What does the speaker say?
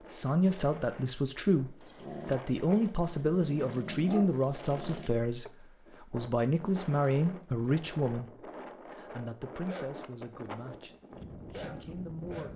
Sonia felt that this was true, that the only possibility of retrieving the Rostovs' affairs was by Nicholas marrying a rich woman, and that the princess was a good match. She became the more